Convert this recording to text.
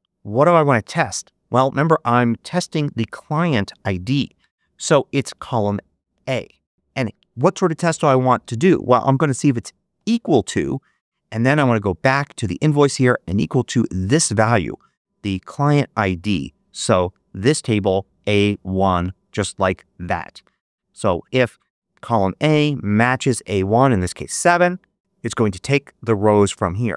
What do I want to test? Well, remember, I'm testing the client ID. So it's column A. And what sort of test do I want to do? Well, I'm going to see if it's equal to, and then I want to go back to the invoice here and equal to this value, the client ID. So this table A1, just like that. So if column A matches A1, in this case 7, it's going to take the rows from here.